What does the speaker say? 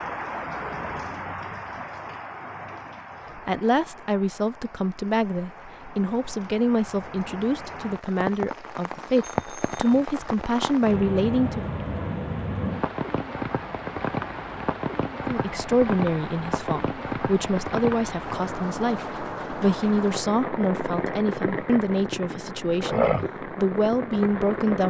At last I resolved to come to Baghdad, in hopes of getting myself introduced to the commander of the faithful, to move his compassion by relating to him something extraordinary in his fall, which must otherwise have cost him his life. But he neither saw nor felt anything. The nature of his situation, the well being broken down